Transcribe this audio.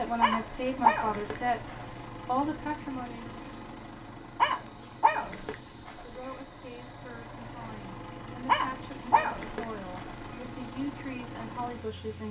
When I had stayed my father's debt, all the patrimony the royal estate, furs, and vines, and the patch of oil, with the yew trees and holly bushes and